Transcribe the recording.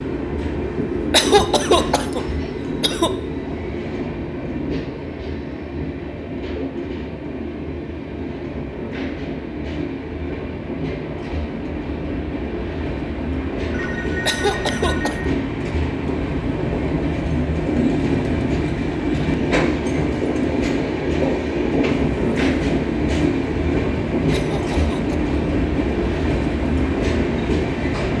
(no speech)